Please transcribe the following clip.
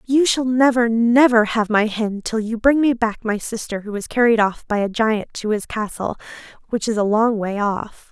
You shall never, never have my hen till you bring me back my sister who was carried off by a giant to his castle, which is a long way off."